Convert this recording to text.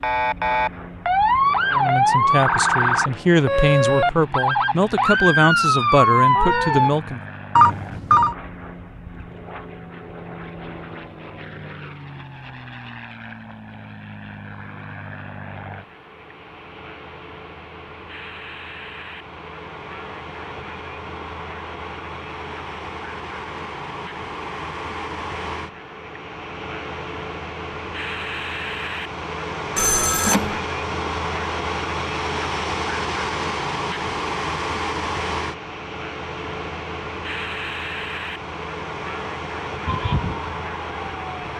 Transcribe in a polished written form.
ornaments and tapestries, and here the panes were purple. Melt a couple of ounces of butter and put to the milk.